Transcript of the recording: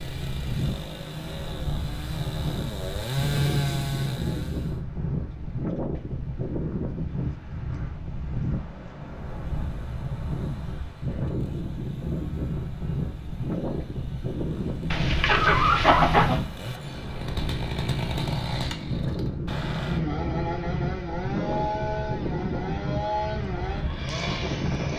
(no speech)